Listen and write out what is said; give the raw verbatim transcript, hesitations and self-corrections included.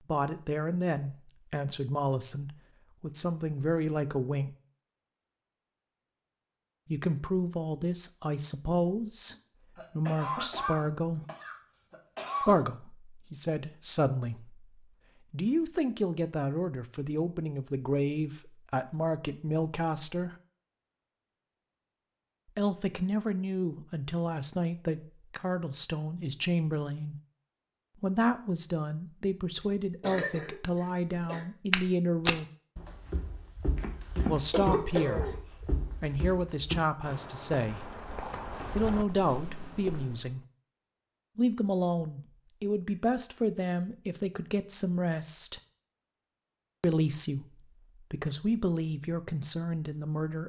"Bought it there and then," answered Mollison, with something very like a wink. "You can prove all this, I suppose?" remarked Spargo. "Spargo," he said suddenly, "do you think you'll get that order for the opening of the grave at Market Milcaster?" "Elphick never knew until last night that Cardlestone is Chamberlain. When that was done, they persuaded Elphick to lie down in the inner room." "We'll stop here and hear what this chap has to say. It'll no doubt be amusing." "Leave them alone. It would be best for them if they could get some rest." "Release you, because we believe you're concerned in the murder